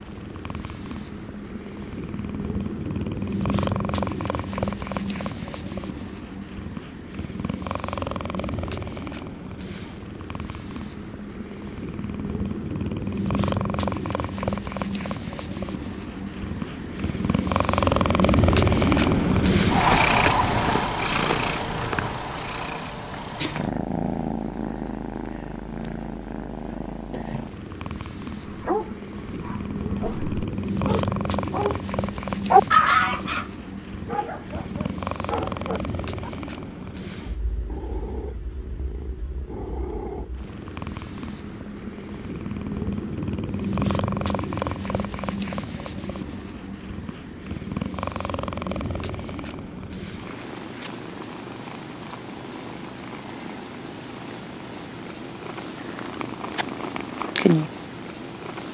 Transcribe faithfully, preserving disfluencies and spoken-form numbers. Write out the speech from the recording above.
Can you